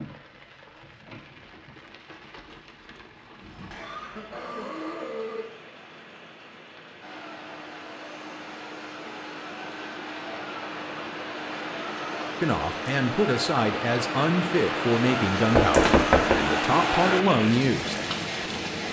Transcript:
Off and put aside as unfit for making gunpowder, and the top part alone used.